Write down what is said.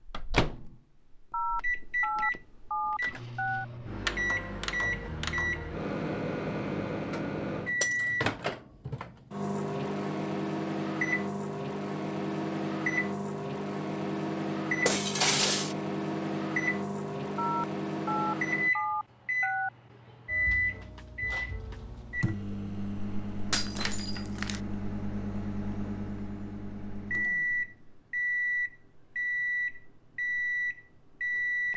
(no speech)